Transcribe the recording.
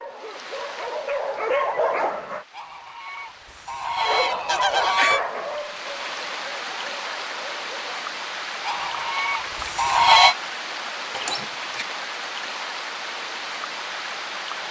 (no speech)